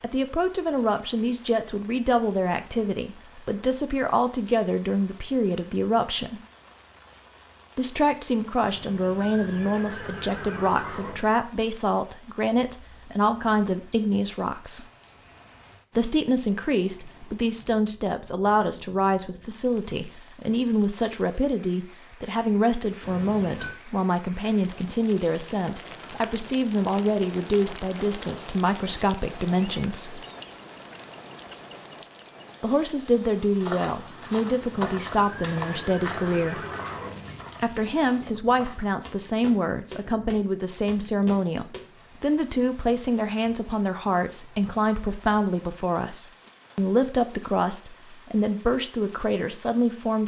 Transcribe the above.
At the approach of an eruption, these jets would redouble their activity, but disappear altogether during the period of the eruption. This tract seemed crushed under a rain of enormous ejected rocks of trap, basalt, granite, and all kinds of igneous rocks. The steepness increased, but these stone steps allowed us to rise with facility, and even with such rapidity that, having rested for a moment while my companions continued their ascent, I perceived them already reduced by distance to microscopic dimensions. The horses did their duty well. No difficulty stopped them in their steady career. After him, his wife pronounced the same words, accompanied with the same ceremonial. Then the two, placing their hands upon their hearts, inclined profoundly before us, and lift up the crust, and then burst through a crater suddenly formed